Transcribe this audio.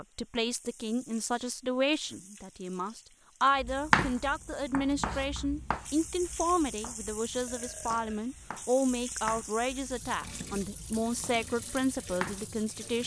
to place the king in such a situation that he must either conduct the administration in conformity with the wishes of his parliament or make outrageous attacks on the most sacred principles of the constitution.